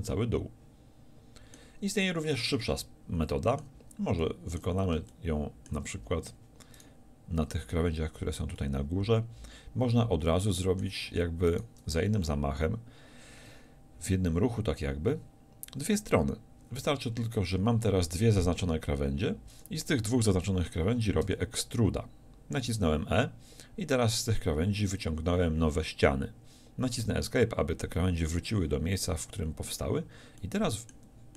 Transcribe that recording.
cały dół. Istnieje również szybsza metoda. Może wykonamy ją na przykład na tych krawędziach, które są tutaj na górze. Można od razu zrobić jakby za jednym zamachem, w jednym ruchu tak jakby, dwie strony. Wystarczy tylko, że mam teraz dwie zaznaczone krawędzie i z tych dwóch zaznaczonych krawędzi robię ekstruda. Nacisnąłem E i teraz z tych krawędzi wyciągnąłem nowe ściany. Nacisnę Escape, aby te krawędzie wróciły do miejsca, w którym powstały i teraz